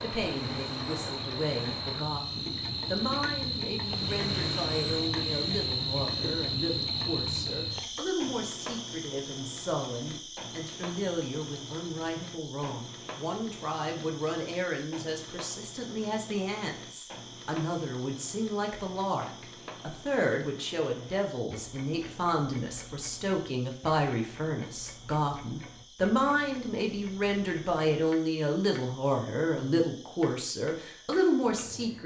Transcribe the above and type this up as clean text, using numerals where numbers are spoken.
The pain may be whistled away and forgotten. The mind may be rendered by it only a little harder, a little coarser, a little more secretive and sullen, and familiar with unrightable wrong. One tribe would run errands as persistently as the ants. Another would sing like the lark. A third would show a devil's innate fondness for stoking a fiery furnace, forgotten. The mind may be rendered by it only a little harder, a little coarser, a little more secret.